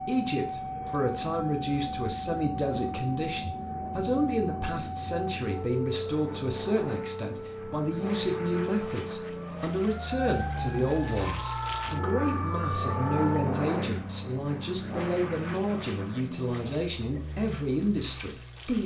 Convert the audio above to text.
Egypt, for a time reduced to a semi-desert condition, has only in the past century been restored to a certain extent by the use of new methods and a return to the old ones. A great mass of no-rent agents lie just below the margin of utilisation in every industry.